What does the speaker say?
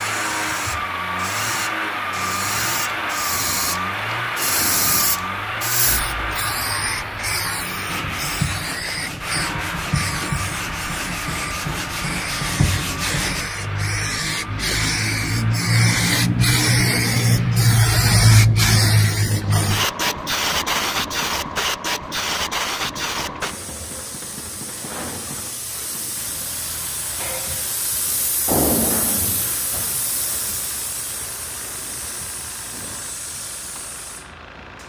(no speech)